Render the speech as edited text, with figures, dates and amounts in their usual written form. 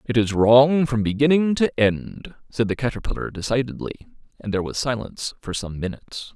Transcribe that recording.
"It is wrong from beginning to end," said the caterpillar decidedly, and there was silence for some minutes.